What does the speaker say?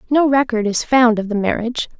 No record is found of the marriage.